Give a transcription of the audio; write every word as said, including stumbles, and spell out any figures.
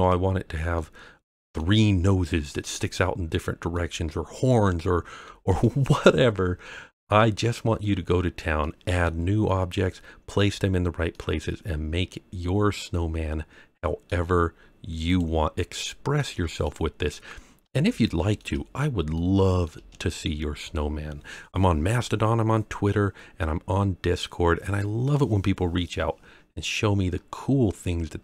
I want it to have three noses that sticks out in different directions, or horns, or or whatever. I just want you to go to town, add new objects, place them in the right places, and make your snowman however you want. Express yourself with this. And if you'd like to, I would love to see your snowman. I'm on Mastodon, I'm on Twitter, and I'm on Discord, and I love it when people reach out and show me the cool things that